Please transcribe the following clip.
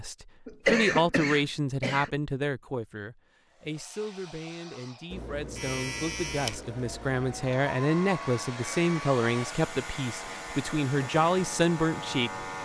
30 alterations had happened to their coiffure. A silver band and deep red stones looked the dusk of Miss Grammond's hair, and a necklace of the same colorings kept the peace between her jolly sunburnt cheek